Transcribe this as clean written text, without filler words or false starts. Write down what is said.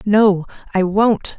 No, I won't.